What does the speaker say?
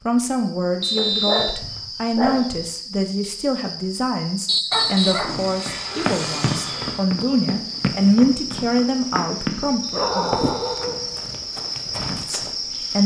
From some words you've dropped, I notice that you still have designs, and of course evil ones, on Dunya, and mean to carry them out promptly.